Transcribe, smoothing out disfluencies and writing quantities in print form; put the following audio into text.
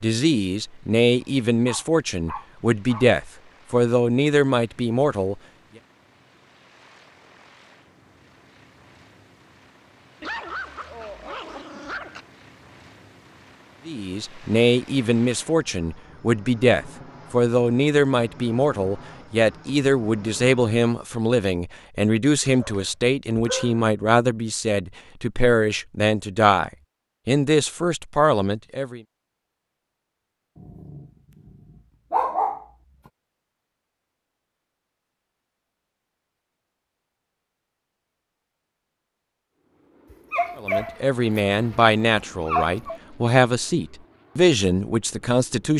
Disease, nay, even misfortune, would be death, for though neither might be mortal, disease, nay, even misfortune, would be death, for though neither might be mortal, yet either would disable him from living, and reduce him to a state in which he might rather be said to perish than to die. In this first Parliament, every man by natural right will have a seat. Vision which the Constitution